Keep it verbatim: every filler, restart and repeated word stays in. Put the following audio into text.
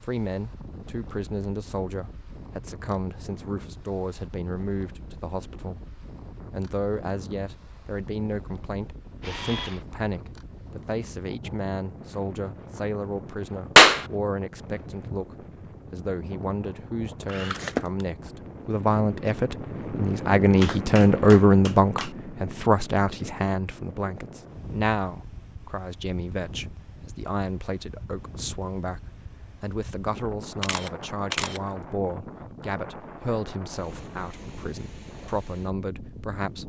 Three men, two prisoners and a soldier, had succumbed since Rufus Dawes had been removed to the hospital, and though as yet there had been no complaint or symptom of panic, the face of each man, soldier, sailor or prisoner wore an expectant look, as though he wondered whose turn would come next. With a violent effort, in his agony he turned over in the bunk and thrust out his hand from the blankets. "Now!" cries Jemmy Vetch, as the iron-plated oak swung back, and with the guttural snarl of a charging wild boar, Gabbett hurled himself out of the prison. Cropper numbered, perhaps,